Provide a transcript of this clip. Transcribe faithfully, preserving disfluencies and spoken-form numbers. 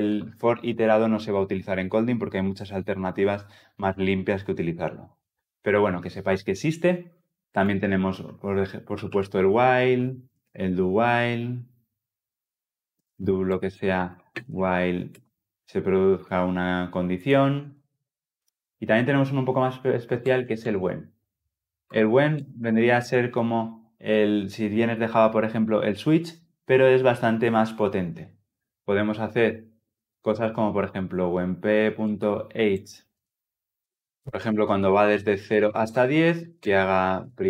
el for iterado no se va a utilizar en Kotlin porque hay muchas alternativas más limpias que utilizarlo. Pero bueno, que sepáis que existe. También tenemos, por, por supuesto, el while, el do while, do lo que sea while se produzca una condición. Y también tenemos uno un poco más especial que es el when. El when vendría a ser como el, si tienes de Java, por ejemplo, el switch, pero es bastante más potente. Podemos hacer cosas como, por ejemplo, when p.h, por ejemplo, cuando va desde cero hasta diez, que haga